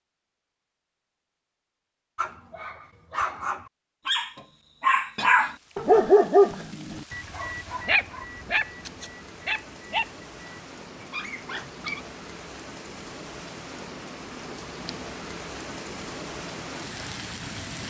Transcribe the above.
(no speech)